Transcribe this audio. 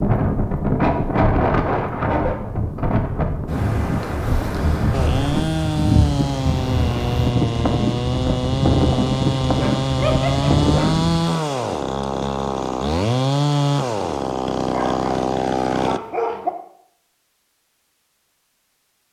(no speech)